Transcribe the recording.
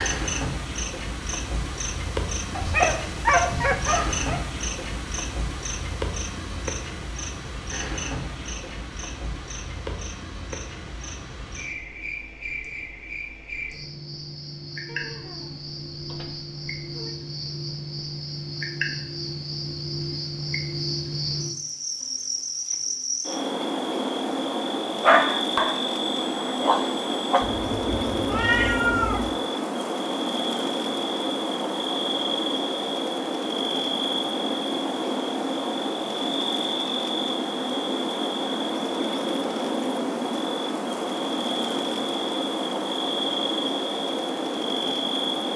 (no speech)